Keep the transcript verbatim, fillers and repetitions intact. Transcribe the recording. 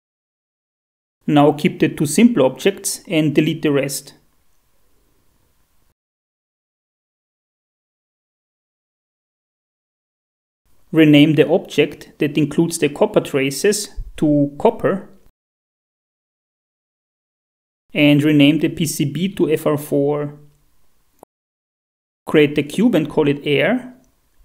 Now keep the two simple objects and delete the rest. Rename the object that includes the copper traces to copper and rename the P C B to F R four. Create the cube and call it air.